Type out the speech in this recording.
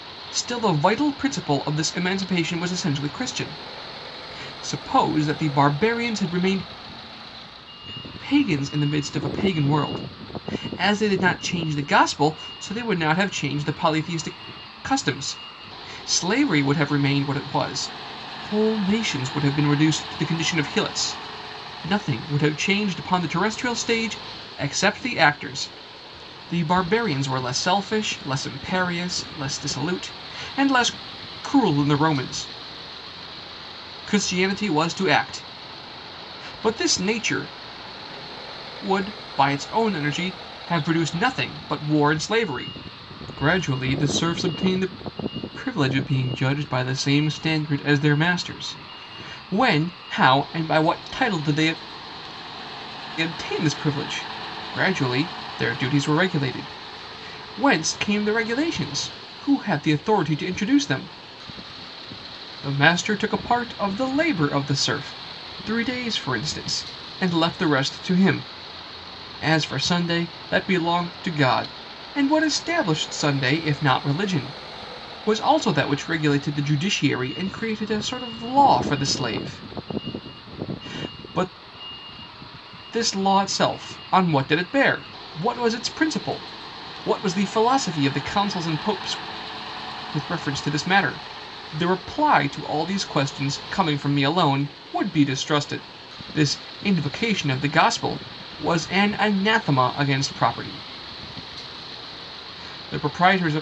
Still, the vital principle of this emancipation was essentially Christian. Suppose that the barbarians had remained pagans in the midst of a pagan world. As they did not change the gospel, so they would not have changed the polytheistic customs. Slavery would have remained what it was. Whole nations would have been reduced to the condition of helots. Nothing would have changed upon the terrestrial stage except the actors. The barbarians were less selfish, less imperious, less dissolute, and less cruel than the Romans. Christianity was to act. But this nature would, by its own energy, have produced nothing but war and slavery. Gradually, the serfs obtained the privilege of being judged by the same standard as their masters. When, how, and by what title did they obtain this privilege? Gradually, their duties were regulated. Whence came the regulations? Who had the authority to introduce them? The master took a part of the labor of the serf, 3 days for instance, and left the rest to him. As for Sunday, that belonged to God, and what established Sunday, if not religion, was also that which regulated the judiciary and created a sort of law for the slave. But this law itself, on what did it bear? What was its principle? What was the philosophy of the councils and popes with reference to this matter? The reply to all these questions, coming from me alone, would be distrusted. This invocation of the gospel was an anathema against property. The proprietors of